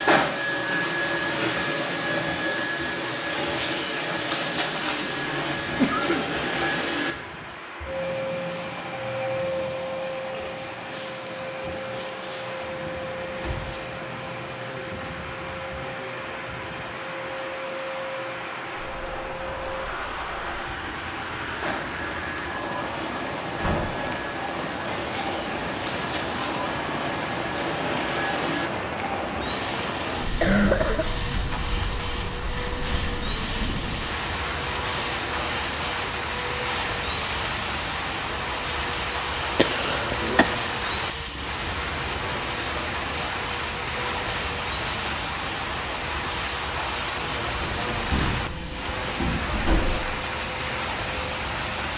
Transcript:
(no speech)